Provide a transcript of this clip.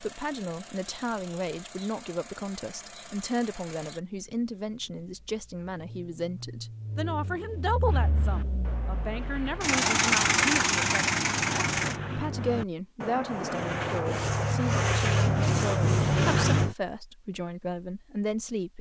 But Paganel, in a towering rage, would not give up the contest, and turned upon Glenarvan, whose intervention in this jesting manner he resented. Then offer him double that sum. A banker never loses an opportunity to affect. The Patagonian, without understanding the clause, seized the opportunity to tell him, "Have supper first," rejoined Glenarvan, "and then sleep,